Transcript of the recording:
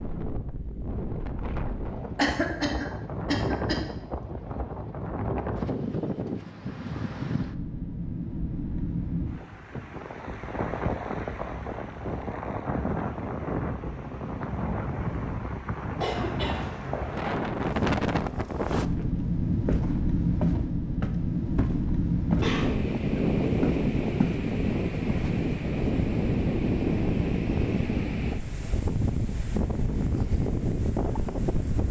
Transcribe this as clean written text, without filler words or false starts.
(no speech)